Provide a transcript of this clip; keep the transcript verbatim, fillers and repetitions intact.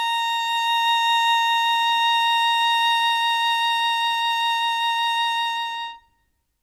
(no speech)